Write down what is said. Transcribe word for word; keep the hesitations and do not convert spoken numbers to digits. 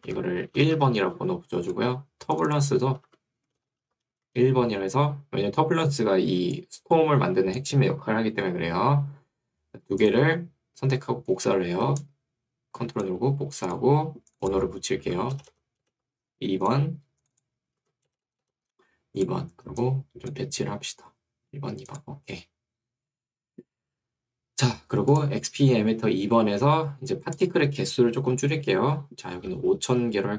이거를 일 번이라고 번호 붙여주고요. 터뷸런스도 일 번이라 해서, 왜냐면 터뷸런스가 이 스톰을 만드는 핵심의 역할을 하기 때문에 그래요. 두 개를 선택하고 복사를 해요. 컨트롤 누르고 복사하고 번호를 붙일게요. 이 번, 이 번, 그리고 좀 배치를 합시다. 일 번, 이 번, 오케이. 자, 그리고 엑스피 에미터 이 번에서 이제 파티클의 개수를 조금 줄일게요. 자, 여기는 오천 개로 할